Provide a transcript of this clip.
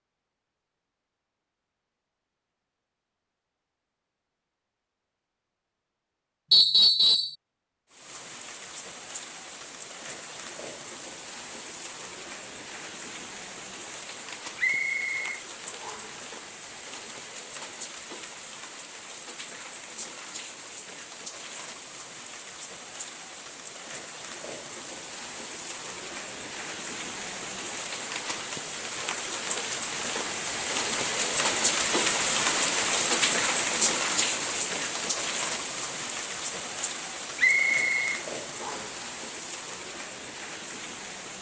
(no speech)